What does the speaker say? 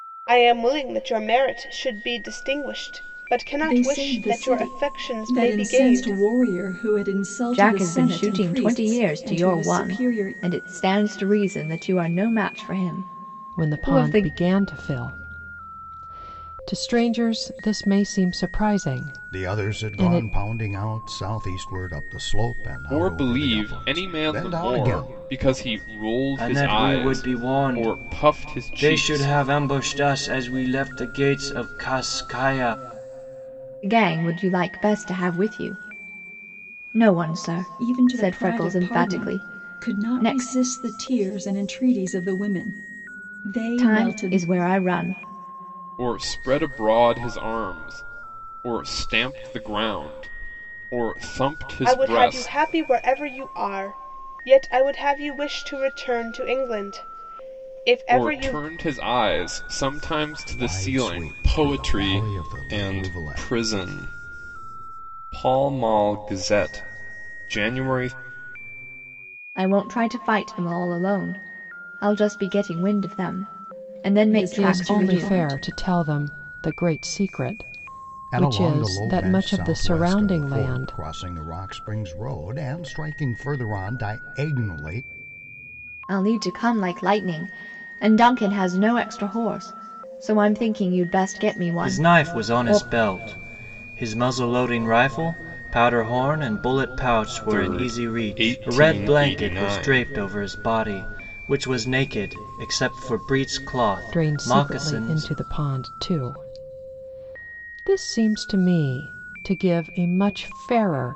I am willing that your merit should be distinguished, but cannot wish that your affections may be gained. Jack has been shooting 20 years to your 1, and it stands to reason that you are no match for him. When the pond began to fill. To strangers, this may seem surprising. The others had gone pounding out southeastward up the slope and out. Or believe any man the more because he rolled his eyes would be warned, or puffed his cheeks. They should have ambushed us as we left the gates of Kaskaya. The gang would you like best to have with you? No one, sir, even said Freckles emphatically. Could not resist the tears and entreaties of the women. Time is where I run. Or spread abroad his arms, or stamped the ground, or thumped his breast. I would have you happy wherever you are, yet I would have you wish to return to England. If ever or turned his eyes sometimes to the ceiling, poetry, and prison. Pall Mall Gazette, January. I won't try to fight them all alone. I'll just be getting wind of them, and then make tracks. It is only fair to tell them the great secret, which is that much of the surrounding land, crossing the Rock Springs Road and striking further on diagonally. I'll need to come like lightning, and Duncan has no extra horse, so I'm thinking you'd best get me one. His knife was on his belt. His muzzle-loading rifle, powder horn, and bullet pouch were in easy reach. A red blanket was draped over his body, which was naked except for breech cloth, moccasins. Into the pond too. This seems to me to give a much fairer